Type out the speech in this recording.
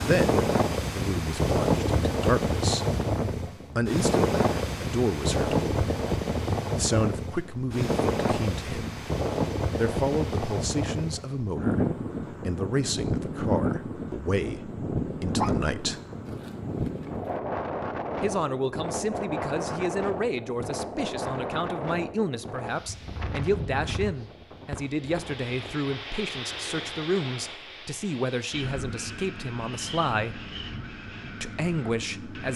Then the room was plunged into darkness. An instant later, a door was heard. The sound of quick-moving foot came to him. There followed the pulsations of a motor and the racing of a car away into the night. His honor will come simply because he is in a rage or suspicious on account of my illness, perhaps, and he'll dash in, as he did yesterday, through impatience search the rooms to see whether she hasn't escaped him on the sly. To anguish